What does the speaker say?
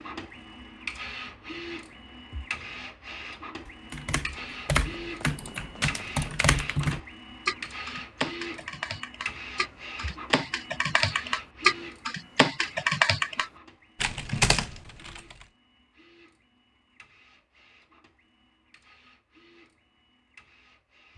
(no speech)